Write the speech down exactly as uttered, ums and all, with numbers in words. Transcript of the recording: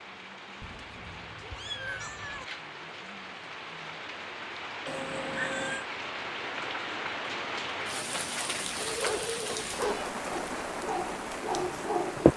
(no speech)